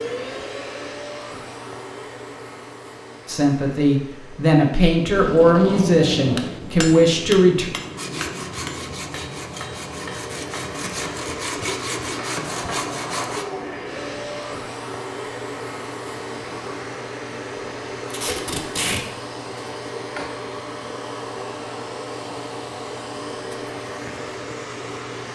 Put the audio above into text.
sympathy than a painter or a musician can wish to return.